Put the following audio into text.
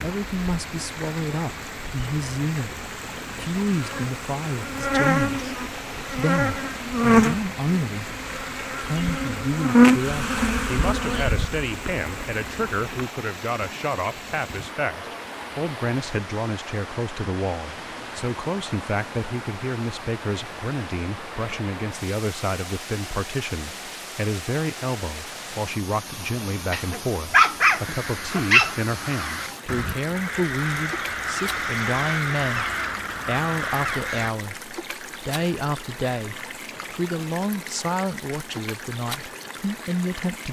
Everything must be swallowed up in his unit, fused in the fire of his genius. Then, only, can he really react? He must have had a steady hand and a trigger who could have got a shot off half as fast. Old Grannis had drawn his chair close to the wall, so close in fact that he could hear Miss Baker's grenadine brushing against the other side of the thin partition, at his very elbow, while she rocked gently back and forth, a cup of tea in her hand. Through caring for wounded, sick and dying men, hour after hour, day after day, through the long silent watches of the night, and yet have to